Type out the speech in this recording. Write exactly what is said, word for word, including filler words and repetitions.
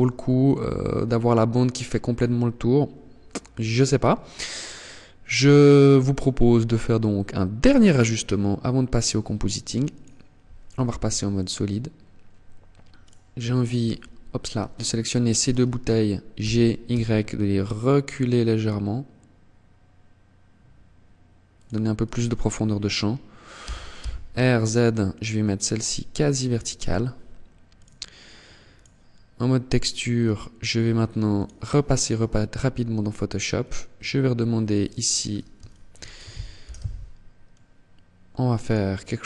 le coup euh, d'avoir la bande qui fait complètement le tour? Je sais pas. Je vous propose de faire donc un dernier ajustement avant de passer au compositing. On va repasser en mode solide. J'ai envie, hop là, de sélectionner ces deux bouteilles G, Y, de les reculer légèrement. Donner un peu plus de profondeur de champ. R, Z, je vais mettre celle-ci quasi verticale. En mode texture, je vais maintenant repasser rapidement dans Photoshop. Je vais redemander ici, on va faire quelque